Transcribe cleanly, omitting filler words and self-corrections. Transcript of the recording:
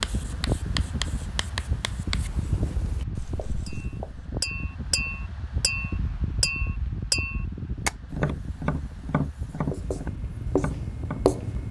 (no speech)